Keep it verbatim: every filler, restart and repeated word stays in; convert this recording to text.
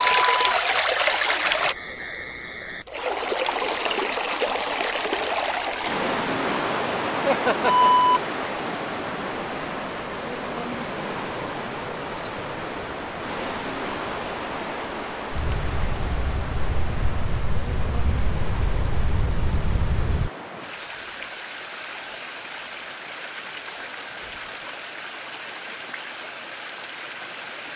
(no speech)